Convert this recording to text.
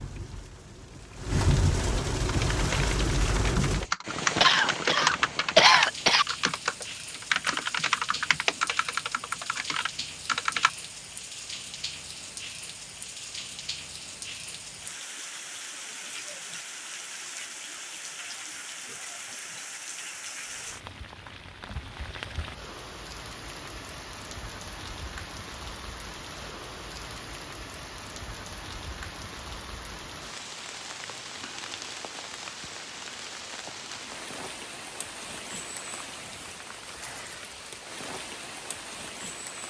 (no speech)